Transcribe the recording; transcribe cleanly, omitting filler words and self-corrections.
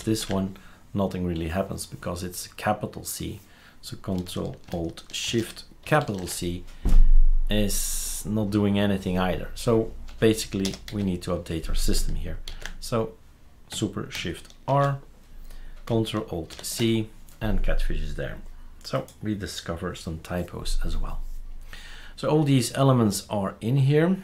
This one, nothing really happens because it's capital C. So Control Alt Shift capital C is not doing anything either. So basically we need to update our system here. So Super Shift R, Control Alt C, and Catfish is there. So we discover some typos as well. So all these elements are in here.